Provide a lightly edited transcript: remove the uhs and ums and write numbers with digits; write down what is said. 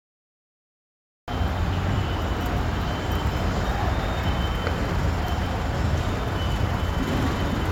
(no speech)